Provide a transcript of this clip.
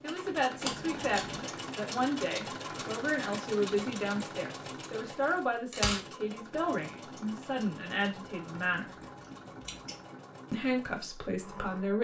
It was about 6 weeks after that one day, Grover and Elsie were busy downstairs. They were startled by the sound of Katie's bell ringing in a sudden and agitated manner, and handcuffs placed upon their wrists.